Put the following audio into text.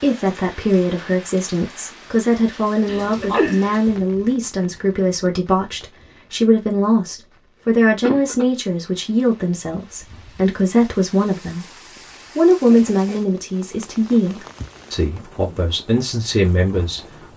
If at that period of her existence Cosette had fallen in love with a man in the least unscrupulous or debauched, she would have been lost, for there are generous natures which yield themselves, and Cosette was one of them. One of woman's magnanimities is to yield. See what those insincere members